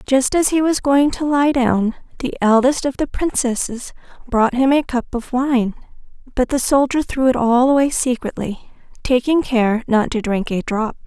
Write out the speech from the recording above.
Just as he was going to lie down, the eldest of the princesses brought him a cup of wine, but the soldier threw it all away secretly, taking care not to drink a drop.